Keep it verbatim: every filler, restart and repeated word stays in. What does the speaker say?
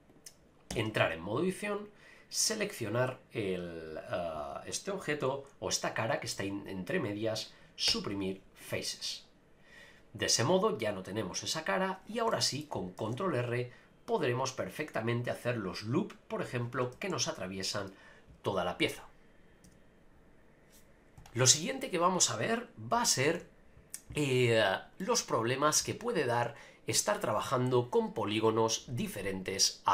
entrar en modo edición, seleccionar el, uh, este objeto o esta cara que está in, entre medias, suprimir Faces. De ese modo ya no tenemos esa cara y ahora sí, con control erre, podremos perfectamente hacer los loops, por ejemplo, que nos atraviesan toda la pieza. Lo siguiente que vamos a ver va a ser eh, los problemas que puede dar estar trabajando con polígonos diferentes a